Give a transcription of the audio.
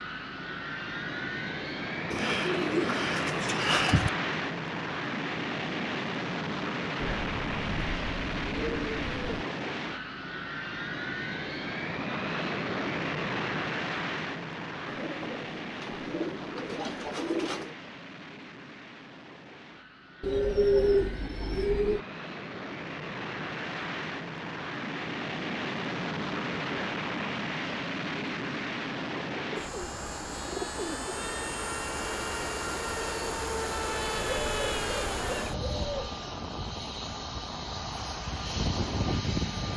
(no speech)